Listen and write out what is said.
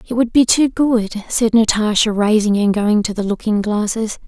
"It would be too good," said Natasha, raising and going to the looking-glasses.